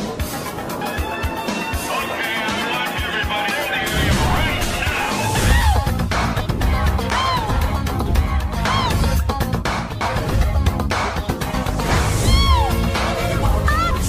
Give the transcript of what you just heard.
(no speech)